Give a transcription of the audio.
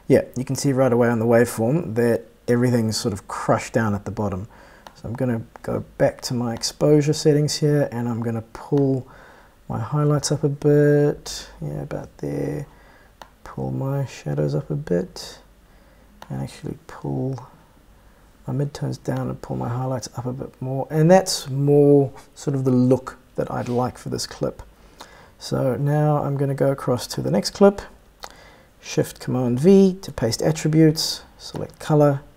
Yeah, you can see right away on the waveform that everything's sort of crushed down at the bottom. So I'm going to go back to my exposure settings here, and I'm going to pull my highlights up a bit, yeah, about there, pull my shadows up a bit, and actually pull my midtones down and pull my highlights up a bit more, and that's more sort of the look that I'd like for this clip. So now I'm going to go across to the next clip, Shift Command V to paste attributes, select color,